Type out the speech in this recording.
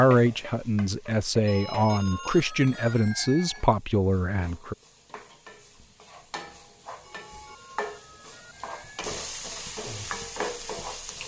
R.H. Hutton's essay on Christian Evidences, Popular and